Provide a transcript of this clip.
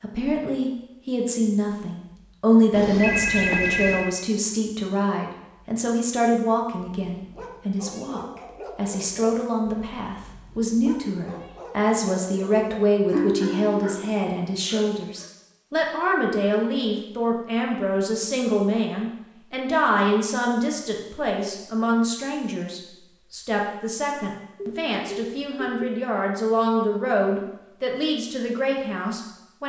Apparently he had seen nothing, only that the next turn in the trail was too steep to ride, and so he started walking again. And his walk, as he strode along the path, was new to her, as was the erect way with which he held his head and his shoulders. Let Armadale leave Thorpe Ambrose a single man, and die in some distant place among strangers. Step the second. Advanced a few hundred yards along the road that leads to the great house, when